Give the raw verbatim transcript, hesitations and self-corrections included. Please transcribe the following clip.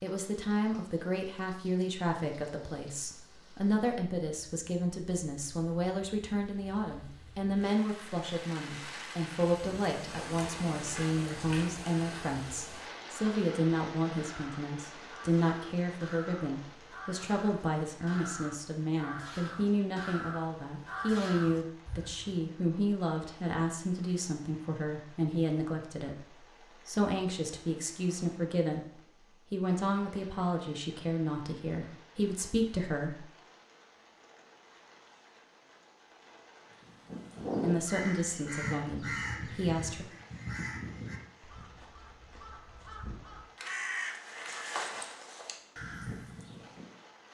It was the time of the great half-yearly traffic of the place. Another impetus was given to business when the whalers returned in the autumn, and the men were flush of money, and full of delight at once more seeing their homes and their friends. Sylvia did not want his countenance, did not care for her ribbon, was troubled by his earnestness of manner, but he knew nothing of all that. He only knew that she, whom he loved, had asked him to do something for her, and he had neglected it. So anxious to be excused and forgiven, he went on with the apology she cared not to hear. He would speak to her, in the certain distance of London. He asked her,